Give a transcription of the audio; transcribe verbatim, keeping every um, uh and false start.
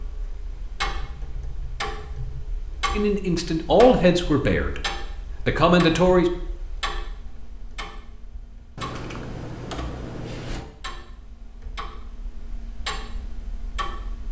In an instant, all heads were bared. The commendatore